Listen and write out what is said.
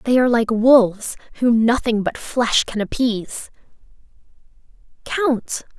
They are like wolves, whom nothing but flesh can appease. Count,